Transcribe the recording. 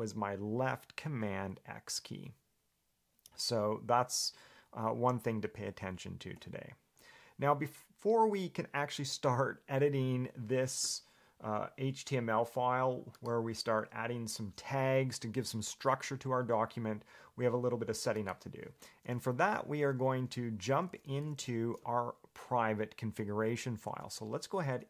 was my left Command X key. So that's one thing to pay attention to today. Now, before we can actually start editing this HTML file where we start adding some tags to give some structure to our document, we have a little bit of setting up to do. And for that, we are going to jump into our private configuration file. So let's go ahead